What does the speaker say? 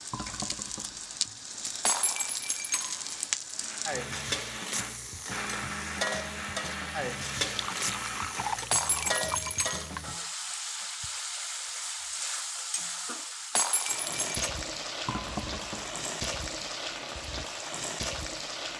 (no speech)